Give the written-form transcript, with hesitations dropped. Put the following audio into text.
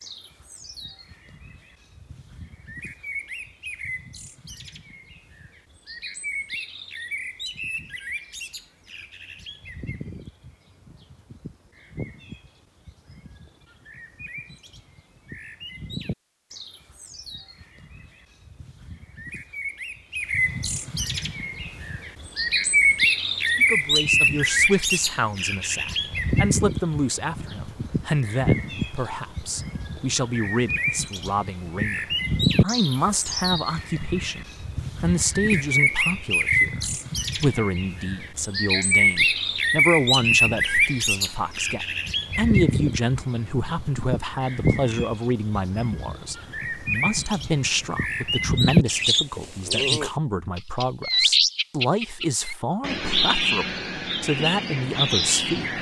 A brace of your swiftest hounds in a sack, and slip them loose after him, and then, perhaps, we shall be rid of this robbing ringer. I must have occupation, and the stage isn't popular here. Wither indeed, said the old dame, never a one shall that thief of a fox get. Any of you gentlemen who happen to have had the pleasure of reading my memoirs must have been struck with the tremendous difficulties that encumbered my progress. Life is far preferable to that in the other sphere.